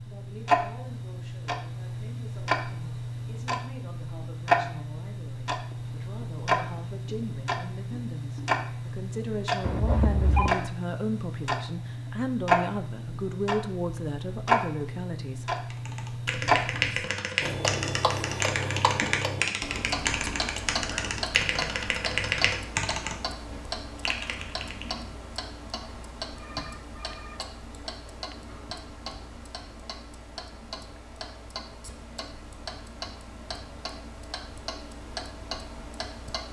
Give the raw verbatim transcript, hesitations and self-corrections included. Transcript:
I believe the Ireland brochure that Lynn was on is not made on behalf of National Rivalry, but rather on behalf of genuine independence. A consideration on one hand of the needs of her own population, and on the other, goodwill towards that of other localities.